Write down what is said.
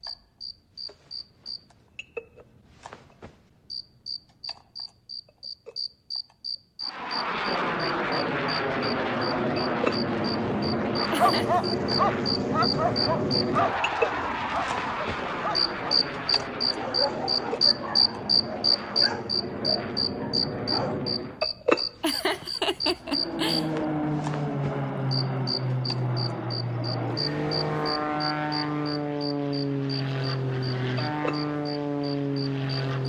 (no speech)